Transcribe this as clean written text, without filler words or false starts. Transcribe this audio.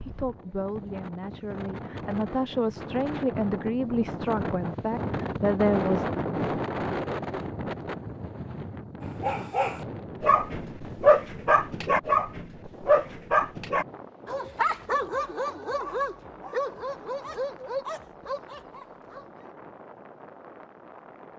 He talked boldly and naturally, and Natasha was strangely and agreeably struck by the fact that there was